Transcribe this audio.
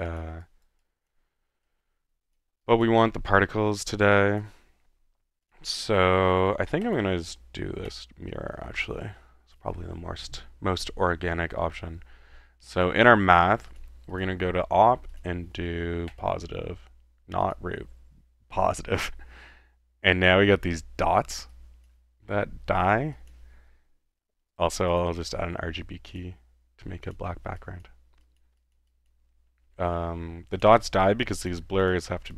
but we want the particles today. So I think I'm going to just do this mirror, actually. It's probably the most organic option. So in our math, we're going to go to op and do positive, not root, positive. And now we got these dots that die. Also, I'll just add an RGB key to make a black background. The dots die because these blurs have to